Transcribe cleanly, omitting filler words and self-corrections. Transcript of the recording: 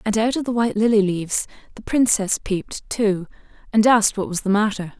and out of the white lily leaves the princess peeped too, and asked what was the matter.